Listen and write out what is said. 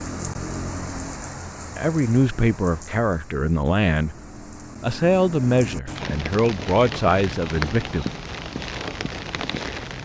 Every newspaper of character in the land assailed the measure and hurled broadsides of invective.